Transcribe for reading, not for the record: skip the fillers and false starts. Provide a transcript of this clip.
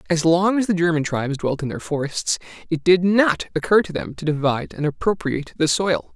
As long as the German tribes dwelt in their forests, it did not occur to them to divide and appropriate the soil.